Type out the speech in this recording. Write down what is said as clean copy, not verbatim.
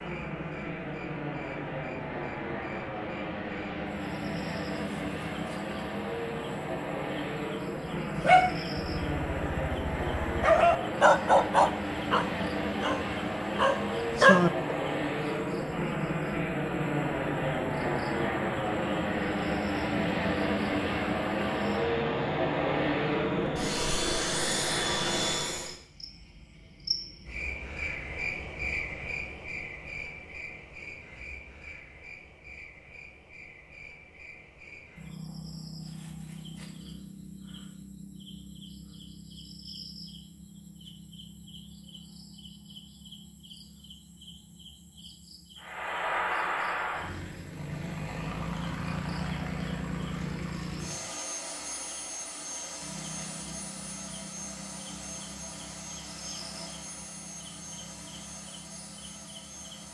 (no speech)